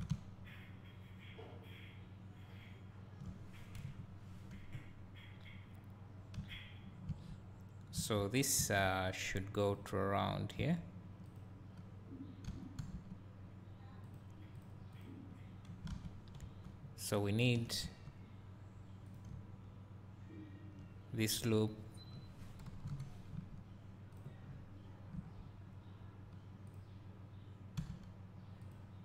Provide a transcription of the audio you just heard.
So this should go to around here. So we need this loop